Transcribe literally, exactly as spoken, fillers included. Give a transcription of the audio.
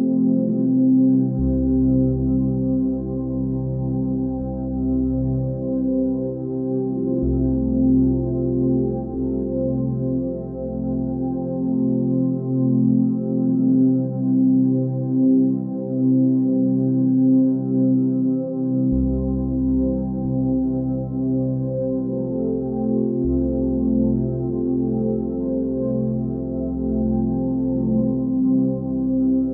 (no speech)